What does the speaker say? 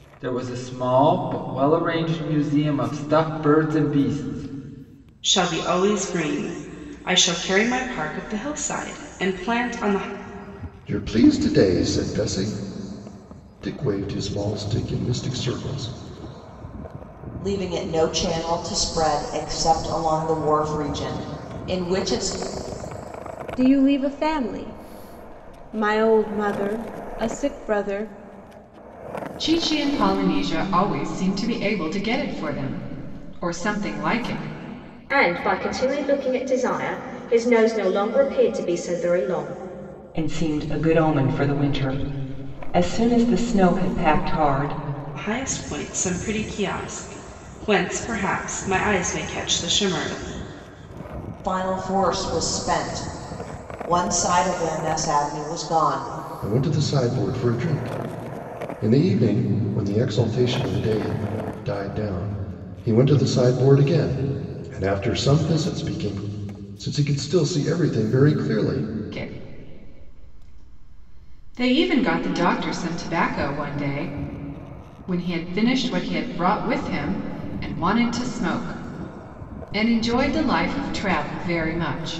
There was a small but well-arranged museum of stuffed birds and beasts. Shall be always green. I shall carry my park up the hillside and plant on the... You're pleased today, said Bessie. Dick waved his small stick in mystic circles, leaving it no channel to spread except along the wharf region, in which it's... Do you leave a family? My old mother, a sick brother. Chi-Chi and Polynesia always seem to be able to get it for them, or something like it. And by continually looking at Desire, his nose no longer appeared to be so very long, and seemed a good omen for the winter. As soon as the snow had packed hard, the highest point some pretty kiosk, whence perhaps my eyes may catch the shimmer. Final force was spent. One side of Van Ness Avenue was gone. I went to the sideboard for a drink. In the evening, when the exaltation of the day had died down, he went to the sideboard again, and after some visit speaking, since he could still see everything very clearly. They even got the doctor some tobacco one day, when he had finished what he had brought with him and wanted to smoke, and enjoyed the life of travel very much.